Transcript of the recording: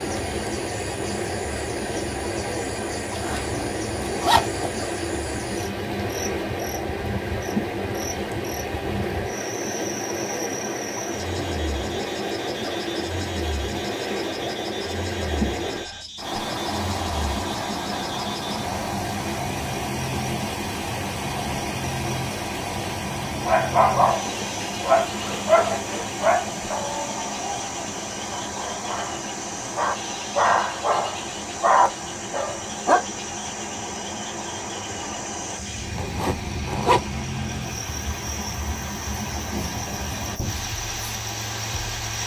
(no speech)